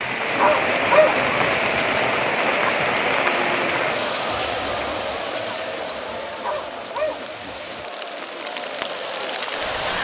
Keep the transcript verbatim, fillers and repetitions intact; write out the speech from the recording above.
(no speech)